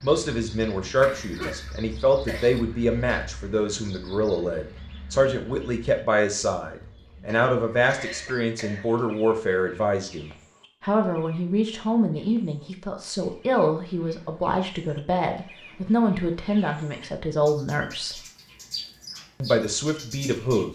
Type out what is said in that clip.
Most of his men were sharpshooters, and he felt that they would be a match for those whom the guerrilla led. Sergeant Whitley kept by his side, and out of a vast experience in border warfare advised him. However, when he reached home in the evening, he felt so ill he was obliged to go to bed, with no one to attend on him except his old nurse. By the swift beat of hooves,